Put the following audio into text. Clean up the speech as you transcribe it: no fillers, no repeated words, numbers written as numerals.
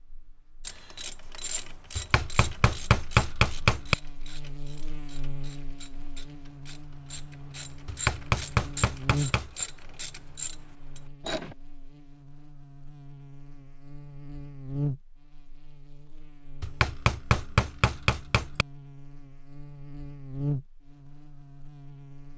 (no speech)